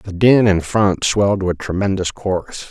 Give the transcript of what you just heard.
The din in front swelled with tremendous chorus.